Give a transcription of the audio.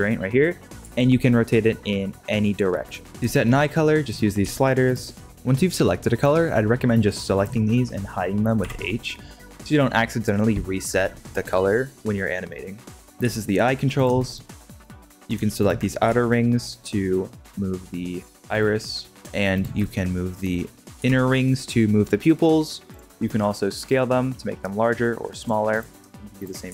right here, and you can rotate it in any direction. To set an eye color, just use these sliders. Once you've selected a color, I'd recommend just selecting these and hiding them with H, so you don't accidentally reset the color when you're animating. This is the eye controls. You can select these outer rings to move the iris, and you can move the inner rings to move the pupils. You can also scale them to make them larger or smaller. You can do the same